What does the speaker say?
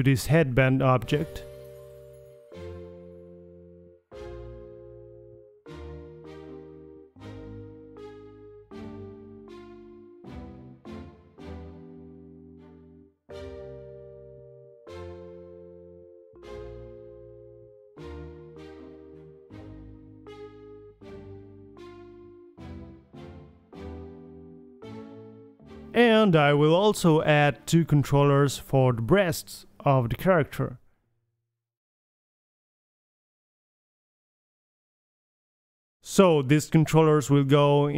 this headband object. And I will also add 2 controllers for the breasts of the character. So these controllers will go